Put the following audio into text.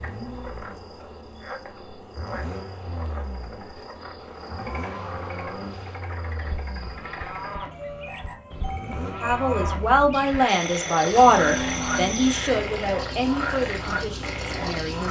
Travel as well by land as by water, then he should, without any further conditions, marry his